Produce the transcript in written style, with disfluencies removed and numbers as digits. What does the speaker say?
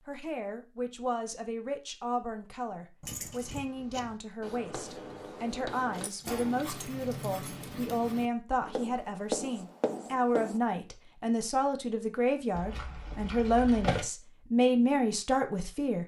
Her hair, which was of a rich auburn color, was hanging down to her waist, and her eyes were the most beautiful the old man thought he had ever seen. The hour of night, and the solitude of the graveyard, and her loneliness, made Mary start with fear.